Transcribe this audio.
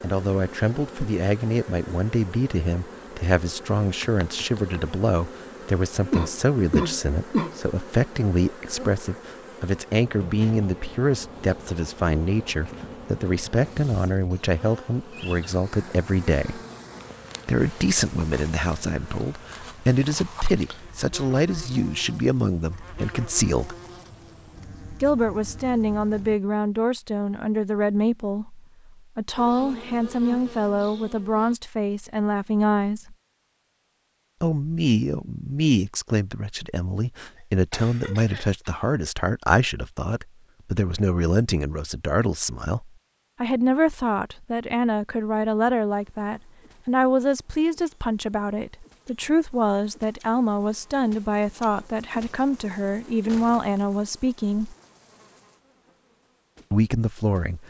And although I trembled for the agony it might one day be to him to have his strong assurance shivered at a blow, there was something so religious in it, so affectingly expressive of its anchor being in the purest depths of his fine nature, that the respect and honour in which I held him were exalted every day. There are decent women in the house, I am told, and it is a pity such a light as you should be among them, and concealed. Gilbert was standing on the big round doorstone under the red maple, a tall, handsome young fellow with a bronzed face and laughing eyes. "Oh me, oh me!" exclaimed the wretched Emily, in a tone that might have touched the hardest heart, I should have thought. But there was no relenting in Rosa Dartle's smile. I had never thought that Anna could write a letter like that, and I was as pleased as Punch about it. The truth was that Alma was stunned by a thought that had come to her even while Anna was speaking. Weaken the flooring,